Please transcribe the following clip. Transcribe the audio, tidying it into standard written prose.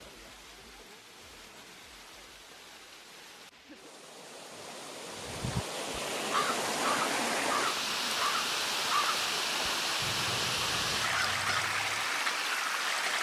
(no speech)